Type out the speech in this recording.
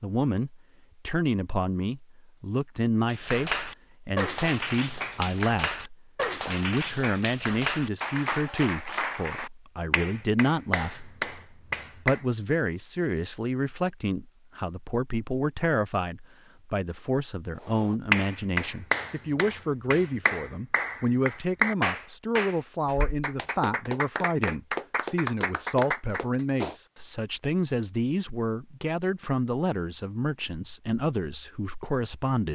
The woman, turning upon me, looked in my face, and fancied I laughed, in which her imagination deceived her too, for I really did not laugh, but was very seriously reflecting how the poor people were terrified by the force of their own imagination. If you wish for gravy for them, when you have taken them up, stir a little flour into the fat they were fried in. Season it with salt, pepper, and mace. Such things as these were gathered from the letters of merchants and others who corresponded